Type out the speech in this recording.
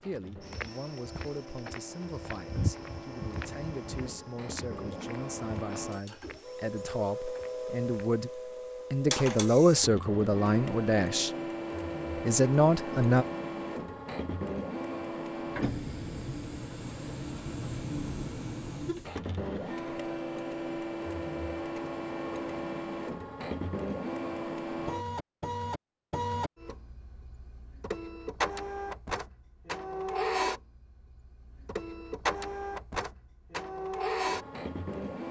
Clearly, one was called upon to simplify it. He would retain the two small circles joined side by side at the top, and would indicate the lower circle with a line or dash. Is it not enough?